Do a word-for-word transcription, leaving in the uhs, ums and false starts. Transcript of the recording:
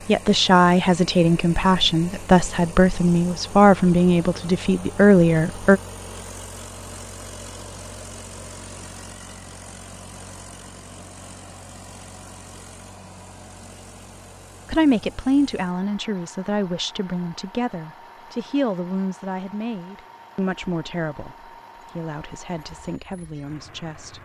Yet the shy, hesitating compassion that thus had birth in me was far from being able to defeat the earlier, er Could I make it plain to Alan and Teresa that I wished to bring them together, to heal the wounds that I had made? Much more terrible. He allowed his head to sink heavily on his chest.